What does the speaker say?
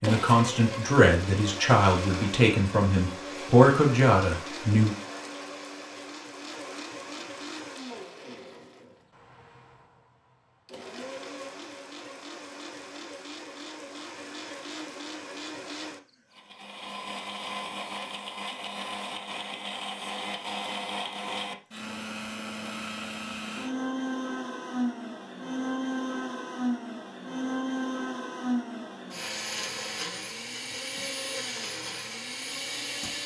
in the constant dread that his child would be taken from him. Poor Kojata knew.